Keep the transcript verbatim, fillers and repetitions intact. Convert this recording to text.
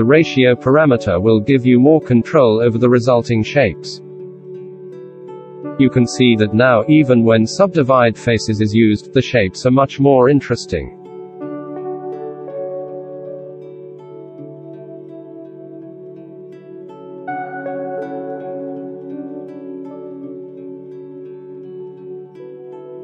The ratio parameter will give you more control over the resulting shapes. You can see that now, even when subdivide faces is used, the shapes are much more interesting.